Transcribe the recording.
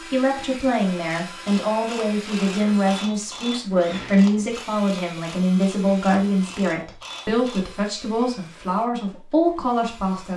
He left her playing there, and all the way through the dim resinous spruce wood, her music followed him like an invisible guardian spirit. Filled with vegetables and flowers of all colors past him.